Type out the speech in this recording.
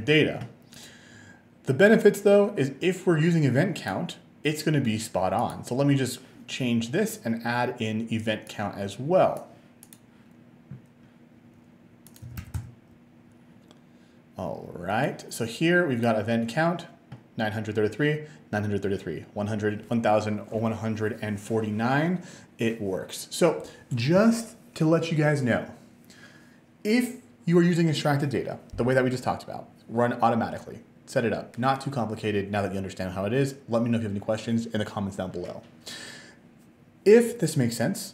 data. The benefits though is if we're using event count, it's going to be spot on. So let me just change this and add in event count as well. All right, so here we've got event count, 933, 933, 100, 1,149, it works. So just to let you guys know, if you are using extracted data, the way that we just talked about, run automatically, set it up, not too complicated. Now that you understand how it is, let me know if you have any questions in the comments down below. If this makes sense,